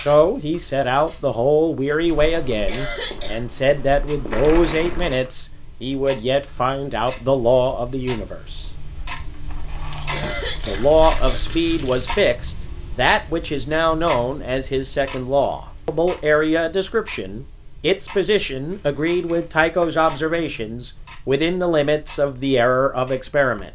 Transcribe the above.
So he set out the whole weary way again, and said that with those 8 minutes, he would yet find out the law of the universe. The law of speed was fixed, that which is now known as his second law. Area description, its position agreed with Tycho's observations within the limits of the error of experiment.